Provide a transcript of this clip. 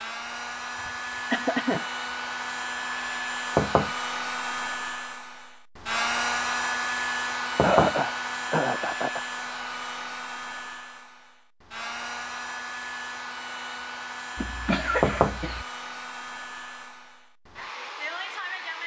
(no speech)